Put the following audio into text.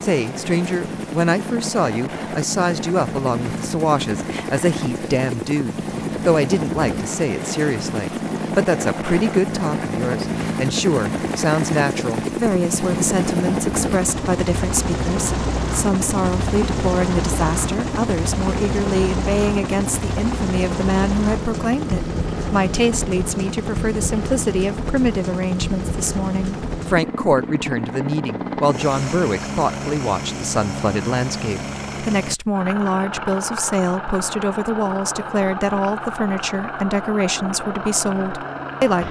Say, stranger, when I first saw you, I sized you up along with the Siwashes as a heap damn dude, though I didn't like to say it seriously. But that's a pretty good talk of yours, and sure, sounds natural. Various were the sentiments expressed by the different speakers, some sorrowfully deploring the disaster, others more eagerly inveighing against the infamy of the man who had proclaimed it. My taste leads me to prefer the simplicity of primitive arrangements this morning. Frank Court returned to the meeting, while John Berwick thoughtfully watched the sun-flooded landscape. The next morning, large bills of sale posted over the walls declared that all of the furniture and decorations were to be sold. They liked